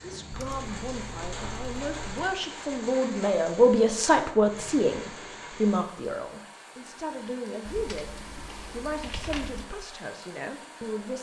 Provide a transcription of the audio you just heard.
This grand bonfire of our most worshipful Lord Mayor will be a sight worth seeing, remarked the Earl. Instead of doing as you did, you might have sent him to the pest house, you know.